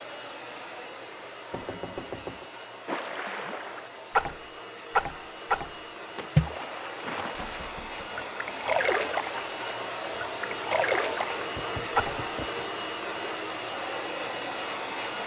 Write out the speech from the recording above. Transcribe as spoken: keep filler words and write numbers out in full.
(no speech)